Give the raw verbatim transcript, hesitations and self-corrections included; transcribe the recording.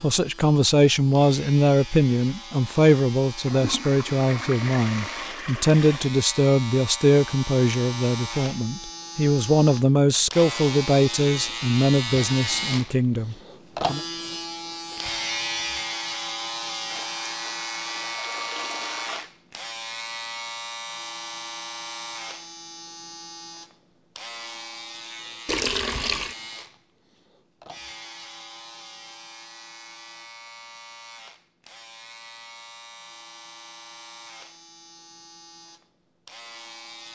for such conversation was, in their opinion, unfavourable to their spirituality of mind, and tended to disturb the austere composure of their deportment. He was one of the most skilful debaters and men of business in the kingdom.